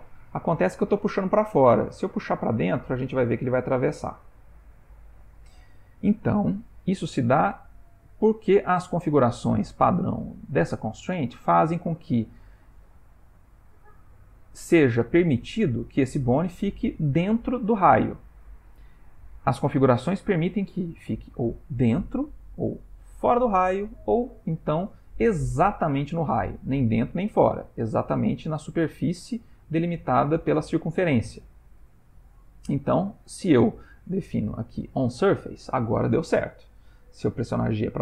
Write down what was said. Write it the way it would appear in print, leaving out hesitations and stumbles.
Acontece que eu estou puxando para fora. Se eu puxar para dentro, a gente vai ver que ele vai atravessar. Então, isso se dá porque as configurações padrão dessa constraint fazem com que seja permitido que esse bone fique dentro do raio. As configurações permitem que fique ou dentro, ou fora do raio, ou então exatamente no raio, nem dentro nem fora, exatamente na superfície delimitada pela circunferência. Então, se eu defino aqui onSurface, agora deu certo. Se eu pressionar G para